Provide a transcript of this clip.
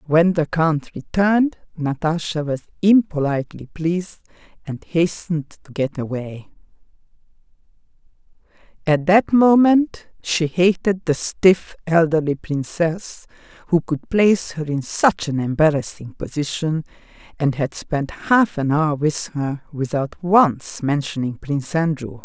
When the Count returned, Natasha was impolitely pleased and hastened to get away. At that moment, she hated the stiff elderly princess who could place her in such an embarrassing position, and had spent half an hour with her without once mentioning Prince Andrew.